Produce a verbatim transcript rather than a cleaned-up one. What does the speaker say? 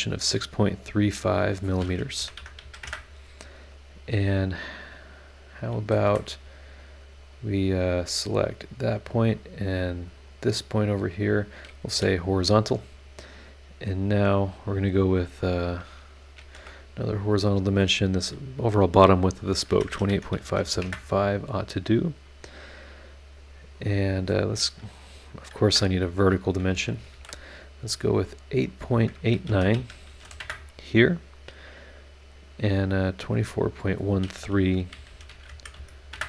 of six point three five millimeters. And how about we uh, select that point and this point over here, we'll say horizontal. And now we're going to go with uh, another horizontal dimension. This overall bottom width of the spoke, twenty-eight point five seven five, ought to do. And uh, let's, of course I need a vertical dimension. Let's go with eight point eight nine here and uh, twenty-four point one three